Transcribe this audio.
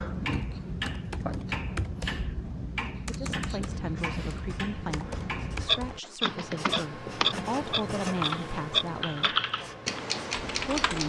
The displaced tendrils of a creeping plant scratched surfaces of earth, all told that a man had passed that way.